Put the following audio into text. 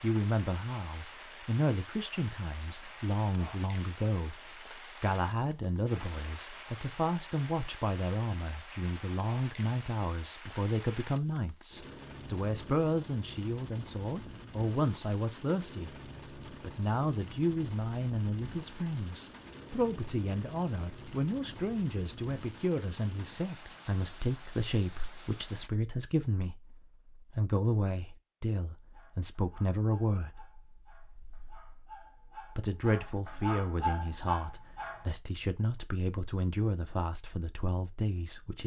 You remember how, in early Christian times, long, long ago, Galahad and other boys had to fast and watch by their armor during the long night hours before they could become knights, to wear spurs and shield and sword. Oh, once I was thirsty, but now the dew is mine and the little springs. Probity and honor were no strangers to Epicurus and his sect. I must take the shape which the Spirit has given me, and go away, still, and spoke never a word. But a dreadful fear was in his heart, lest he should not be able to endure the fast for the 12 days which